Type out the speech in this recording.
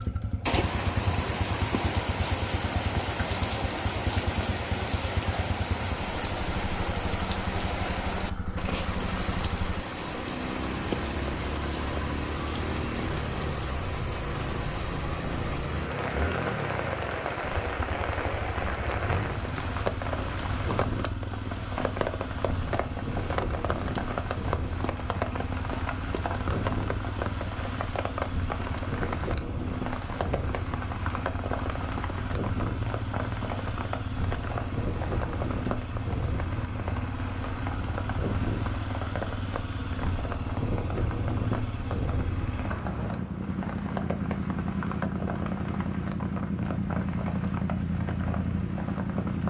(no speech)